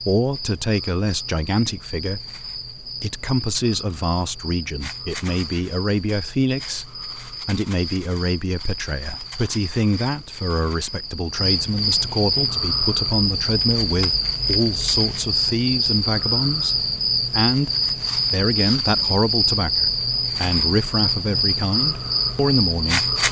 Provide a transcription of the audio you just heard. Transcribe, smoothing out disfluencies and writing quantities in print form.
Or, to take a less gigantic figure, it compasses a vast region. It may be Arabia Felix, and it may be Arabia Petrea. Pretty thing that, for a respectable tradesman, Mr. Caudle, to be put upon the treadmill with all sorts of thieves and vagabonds. And, there again, that horrible tobacco, and riff-raff of every kind. 4 in the morning,